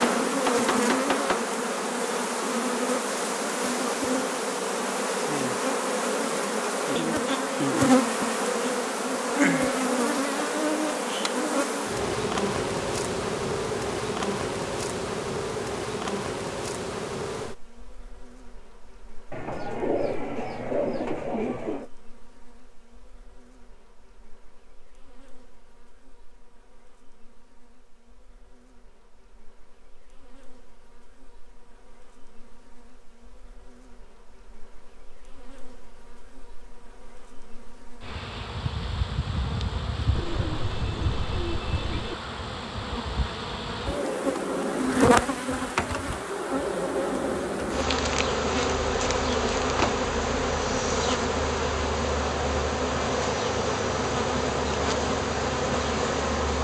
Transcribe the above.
(no speech)